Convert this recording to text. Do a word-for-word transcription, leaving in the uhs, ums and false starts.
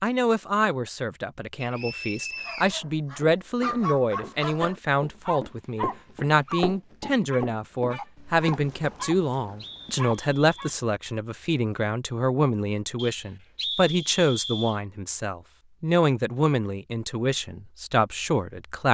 I know if I were served up at a cannibal feast, I should be dreadfully annoyed if anyone found fault with me for not being tender enough or having been kept too long. Reginald had left the selection of a feeding ground to her womanly intuition, but he chose the wine himself, knowing that womanly intuition stops short at class.